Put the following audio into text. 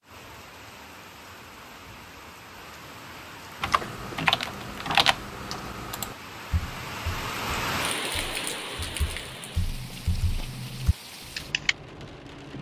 (no speech)